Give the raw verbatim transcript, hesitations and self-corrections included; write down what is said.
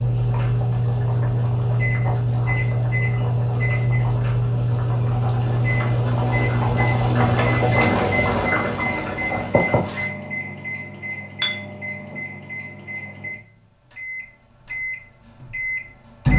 (no speech)